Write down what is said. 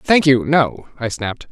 "Thank you, no," I snapped.